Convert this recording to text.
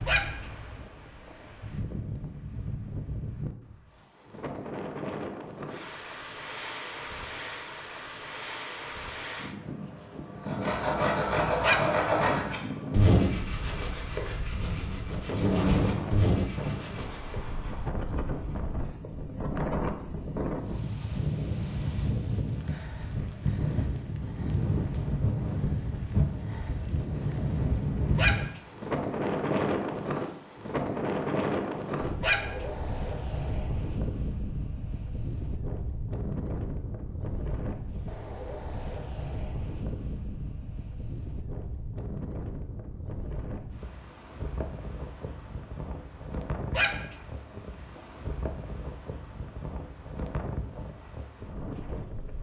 (no speech)